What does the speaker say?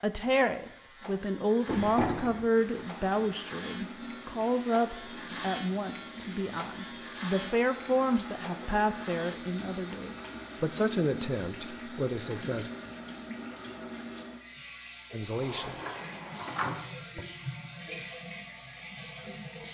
A terrace with an old moss-covered balustrade calls up at once to be on the fair forms that have passed there in other days. But such an attempt, whether successful, insulation.